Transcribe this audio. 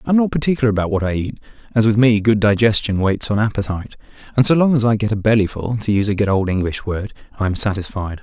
I'm not particular about what I eat, as with me, good digestion waits on appetite, and so long as I get a bellyful, to use a good old English word, I'm satisfied.